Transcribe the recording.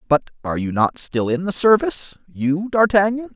But are you not still in the service, you, D'Artagnan?